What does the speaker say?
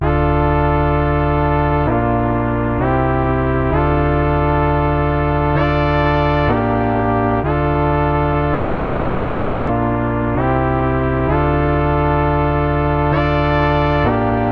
(no speech)